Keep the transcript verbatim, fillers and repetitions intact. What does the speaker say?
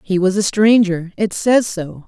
He was a stranger, it says so.